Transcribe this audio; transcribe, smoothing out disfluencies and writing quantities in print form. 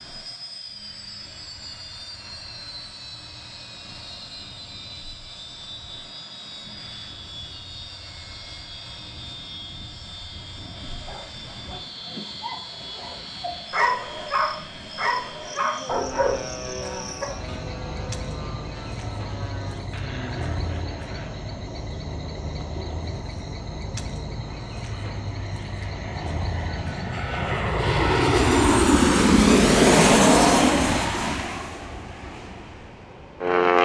(no speech)